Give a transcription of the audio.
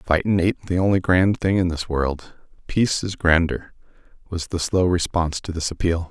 Fightin' ain't the only grand thing in this world. Peace is grander, was the slow response to this appeal.